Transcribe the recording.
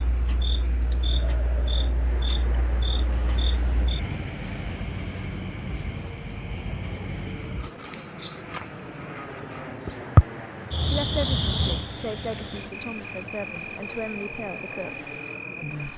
He left everything to me, save legacies to Thomas her servant, and to Emily Pell the cook.